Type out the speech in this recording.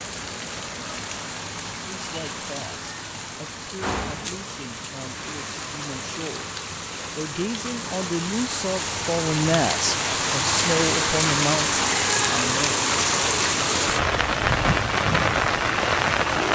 It's like that. A fear of losing its human soul, or gazing on the new soft fallen mass of snow upon the mountains unknown.